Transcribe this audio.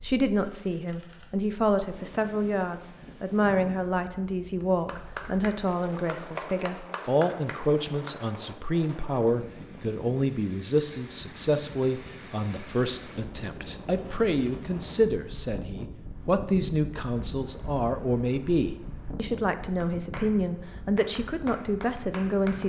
She did not see him, and he followed her for several yards, admiring her light and easy walk and her tall and graceful figure. All encroachments on supreme power could only be resisted successfully on the first attempt. "I pray you consider," said he, "what these new counsels are or may be." She should like to know his opinion, and that she could not do better than go and see